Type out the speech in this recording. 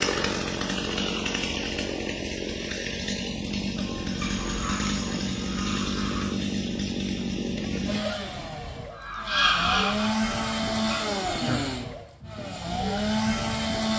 (no speech)